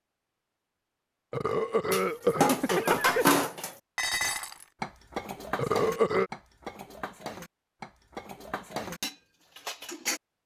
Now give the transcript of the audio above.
(no speech)